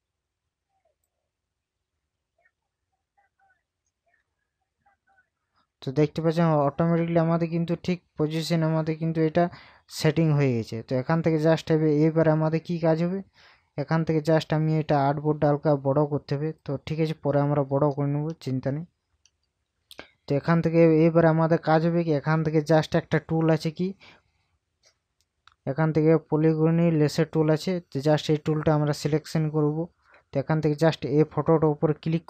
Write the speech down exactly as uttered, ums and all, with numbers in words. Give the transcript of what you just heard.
তো দেখতে পাচ্ছেন অটোমেটিকলি আমাদের কিন্তু ঠিক পজিশন আমাদের কিন্তু এটা সেটিং হয়ে গেছে। তো এখান থেকে জাস্ট হবে এবারে আমাদের কি কাজ হবে, এখান থেকে জাস্ট আমি এটা আর্টবোর্ডটা হালকা বড় করতে হবে। তো ঠিক আছে, পরে আমরা বড় করে নেব, চিন্তা নেই। তো এখান থেকে এবারে আমাদের কাজ হবে কি, এখান থেকে জাস্ট একটা টুল আছে কি, এখান থেকে পলিগনি লেসার টুল আছে। তো জাস্ট এই টুলটা আমরা সিলেকশন করব। তো এখান থেকে জাস্ট এই ফটোটার উপরে ক্লিক